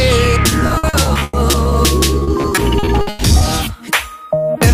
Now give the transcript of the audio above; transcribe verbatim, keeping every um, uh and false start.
(no speech)